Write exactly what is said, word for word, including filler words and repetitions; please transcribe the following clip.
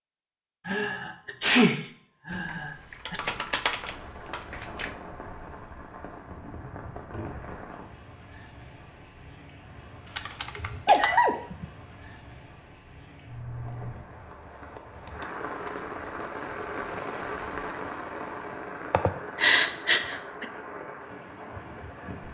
(no speech)